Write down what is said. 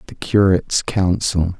The Curates' Council.